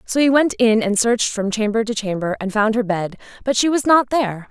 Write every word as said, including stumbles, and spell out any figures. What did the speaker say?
So he went in and searched from chamber to chamber and found her bed, but she was not there.